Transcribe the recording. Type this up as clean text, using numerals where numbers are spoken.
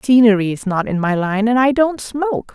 Scenery is not in my line, and I don't smoke.